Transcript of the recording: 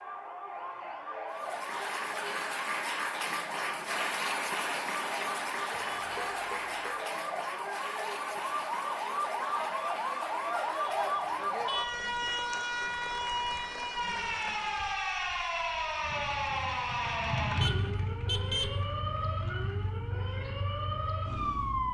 (no speech)